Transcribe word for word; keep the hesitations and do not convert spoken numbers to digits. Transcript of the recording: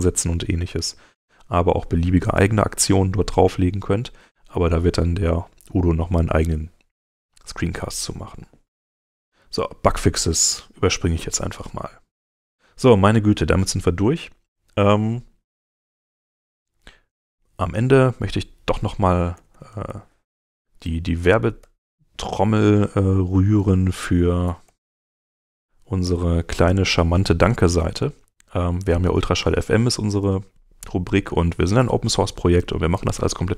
setzen und ähnliches. Aber auch beliebige eigene Aktionen dort drauflegen könnt. Aber da wird dann der Udo nochmal einen eigenen Screencast zu machen. So, Bugfixes überspringe ich jetzt einfach mal. So, meine Güte, damit sind wir durch. Ähm, am Ende möchte ich doch nochmal äh, die, die Werbetrommel äh, rühren für unsere kleine, charmante Danke-Seite. Ähm, wir haben ja Ultraschall F M ist unsere Rubrik und wir sind ein Open-Source-Projekt und wir machen das alles komplett